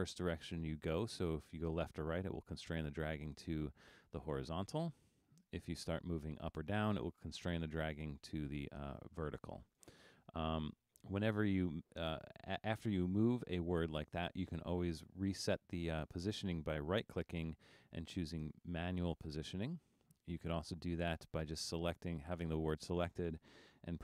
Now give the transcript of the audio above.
first direction you go. So if you go left or right, it will constrain the dragging to the horizontal. If you start moving up or down, it will constrain the dragging to the vertical. Whenever you, after you move a word like that, you can always reset the positioning by right-clicking and choosing manual positioning. You could also do that by just having the word selected and